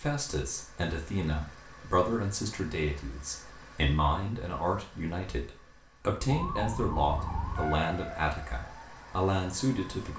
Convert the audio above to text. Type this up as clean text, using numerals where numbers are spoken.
Festus and Athena, brother and sister deities, in mind and art united, obtained as their lot the land of Attica, a land suited to the